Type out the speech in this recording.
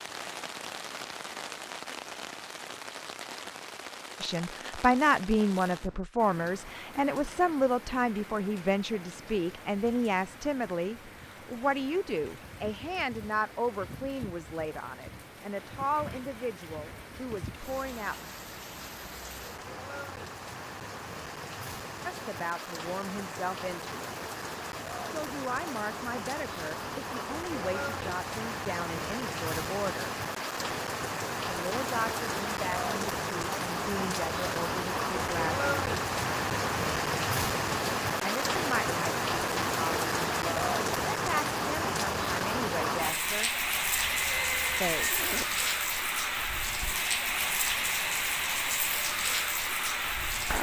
by not being one of the performers, and it was some little time before he ventured to speak, and then he asked timidly, "What do you do?" A hand not over clean was laid on it, and a tall individual who was pouring out just about to warm himself into it. "So do I, Mark. My Baedeker. It's the only way to jot things down in any sort of order." The little doctor leaned back in his seat and leaned Decker over his big glasses. "And it's a mighty nice piece of college as well. Let's ask him sometime anyway, Jasper." Thanks.